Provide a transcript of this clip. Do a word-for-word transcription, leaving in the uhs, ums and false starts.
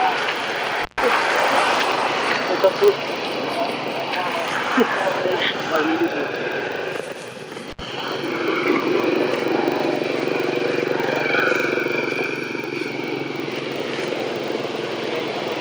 (no speech)